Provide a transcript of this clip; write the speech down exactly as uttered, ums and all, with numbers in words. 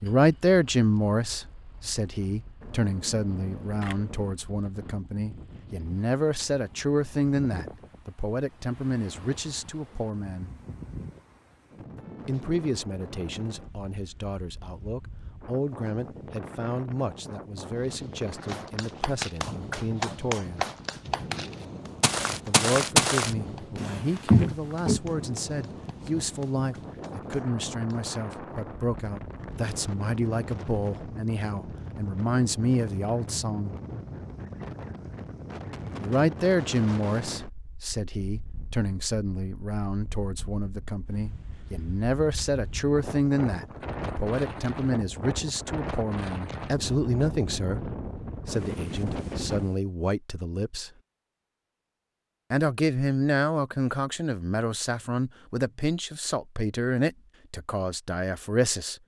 "You're right there, Jim Morris," said he, turning suddenly round towards one of the company. "You never said a truer thing than that. The poetic temperament is riches to a poor man." In previous meditations on his daughter's outlook, old Grammont had found much that was very suggestive in the precedent of Queen Victoria. "The Lord forgive me, when he came to the last words and said, 'Useful life,' I couldn't restrain myself, but broke out, 'That's mighty like a bull, anyhow, and reminds me of the old song.'" "You're right there, Jim Morris," said he, turning suddenly round towards one of the company. "You never said a truer thing than that. The poetic temperament is riches to a poor man." "Absolutely nothing, sir," said the agent, suddenly white to the lips. "And I'll give him now a concoction of meadow saffron with a pinch of saltpetre in it to cause diaphoresis.